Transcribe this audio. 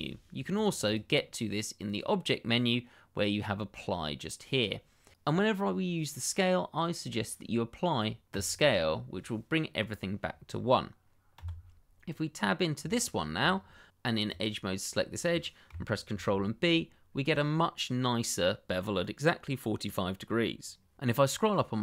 You can also get to this in the object menu where you have apply just here. And whenever we use the scale, I suggest that you apply the scale, which will bring everything back to 1. If we tab into this one now, and in edge mode select this edge and press Ctrl and B, we get a much nicer bevel at exactly 45 degrees. And if I scroll up on